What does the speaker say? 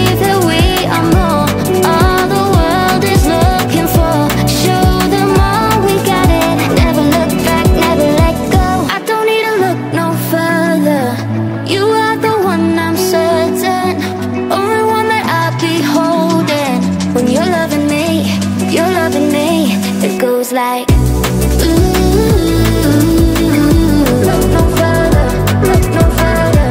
that we are more. All the world is looking for. Show them all we got it. Never look back, never let go. I don't need to look no further. You are the one I'm certain, only one that I'll be holding. When you're loving me, you're loving me. It goes like, ooh, look no further, look no further.